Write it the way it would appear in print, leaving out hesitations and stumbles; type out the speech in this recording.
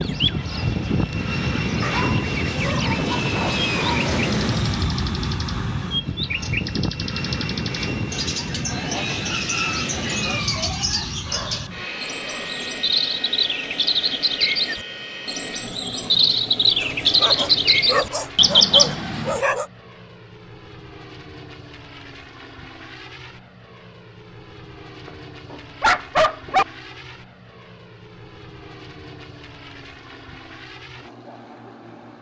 (no speech)